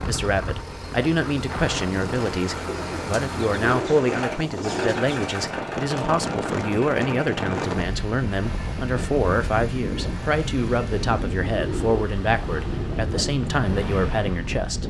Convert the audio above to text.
Mr. Rapid, I do not mean to question your abilities, but if you are now wholly unacquainted with the dead languages, it is impossible for you or any other talented man to learn them under 4 or 5 years. Try to rub the top of your head forward and backward at the same time that you are patting your chest.